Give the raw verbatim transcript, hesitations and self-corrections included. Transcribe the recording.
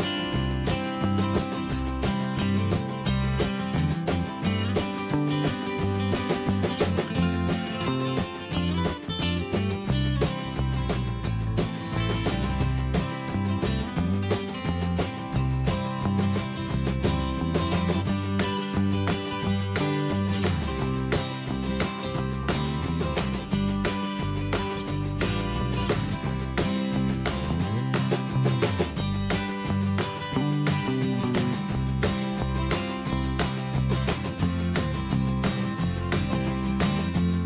(no speech)